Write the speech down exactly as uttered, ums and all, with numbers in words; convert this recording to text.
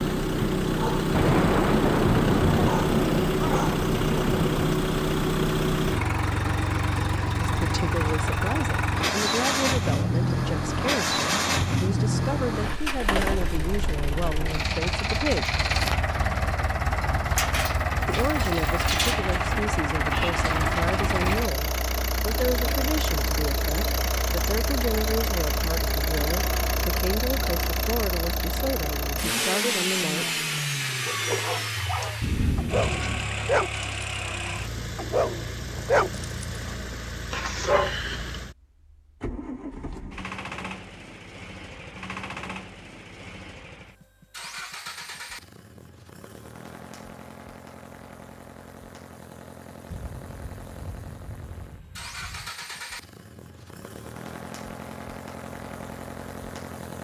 Particularly surprising in the gradual development of Jeff's character, it was discovered that he had none of the usually well-known traits of the pig. The origin of this particular species of the porcine tribe is unknown, but there is a tradition to the effect that their progenitors were a part of the driller who came to the coast of Florida with the slave owners who started on the march.